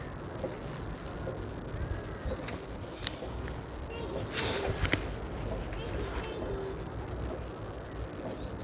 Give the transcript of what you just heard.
(no speech)